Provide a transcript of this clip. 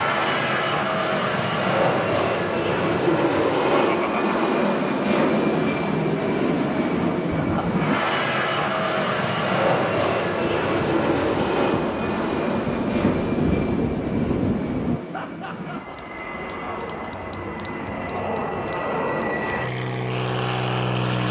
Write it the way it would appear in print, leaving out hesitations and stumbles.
(no speech)